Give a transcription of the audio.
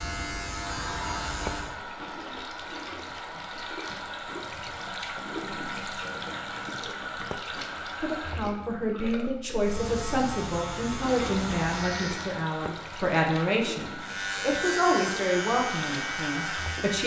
could account for her being the choice of a sensible, intelligent man like Mr. Allan for admiration. It was always very welcome when it came, but she